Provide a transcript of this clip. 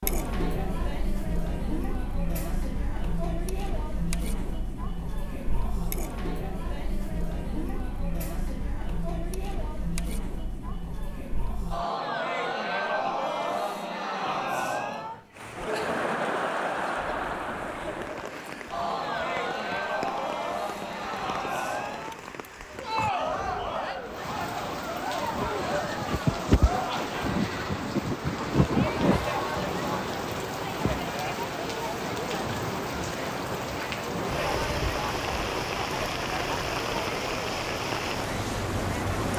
(no speech)